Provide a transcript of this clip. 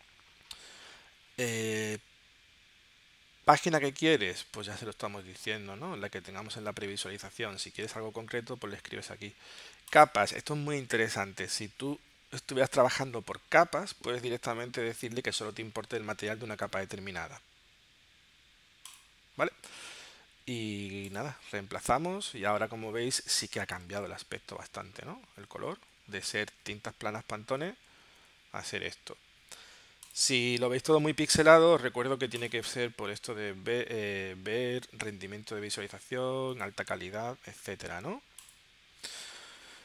Página que quieres, pues ya se lo estamos diciendo, ¿no? La que tengamos en la previsualización. Si quieres algo concreto, pues le escribes aquí. Capas, esto es muy interesante. Si tú estuvieras trabajando por capas, puedes directamente decirle que solo te importe el material de una capa determinada. ¿Vale? Y nada, reemplazamos y ahora, como veis, sí que ha cambiado el aspecto bastante, ¿no? El color, de ser tintas planas Pantone a ser esto. Si lo veis todo muy pixelado, os recuerdo que tiene que ser por esto de ver rendimiento de visualización, alta calidad, etcétera, ¿no?